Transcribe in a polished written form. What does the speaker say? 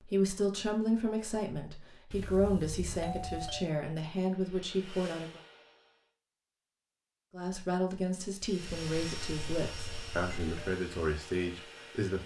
He was still trembling from excitement. He groaned as he sank into his chair, and the hand with which he poured out a glass rattled against his teeth when he raised it to his lips. After the predatory stage is the